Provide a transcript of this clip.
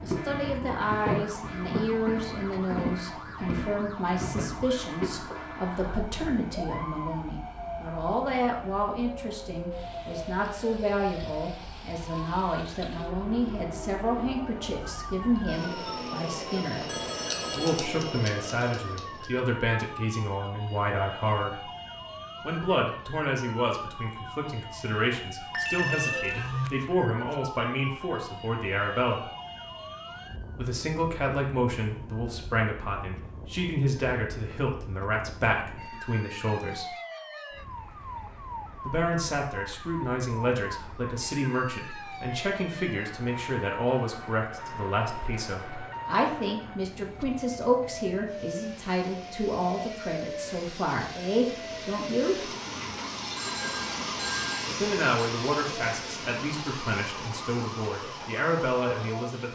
study of the eyes and the ears and the nose confirmed my suspicions of the paternity of Maloney. But all that, while interesting, was not so valuable as the knowledge that Maloney had several handkerchiefs given him by Skinner. The wolf shook the man savagely, the other bandit gazing on in wide-eyed horror. When Blood, torn as he was between conflicting considerations, still hesitated, they bore him almost by main force aboard the Arabella. With a single cat-like motion, the wolf sprang upon him, sheathing his dagger to the hilt in the rat's back, between the shoulders. The Baron sat there, scrutinizing ledgers like a city merchant, and checking figures to make sure that all was correct to the last peso. I think Mr. Quintus Oakes here is entitled to all the credit so far, Don't you? Within an hour, the water casks, at least replenished and stowed aboard, the Arabella and the Elizabeth